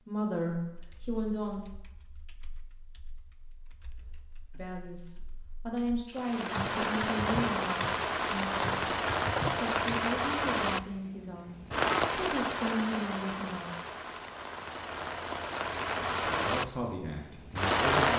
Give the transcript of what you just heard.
mother, he went on values. But I am striving to make a new mother, said she, holding her baby in his arms. What is Sandy married now? Saw the act, and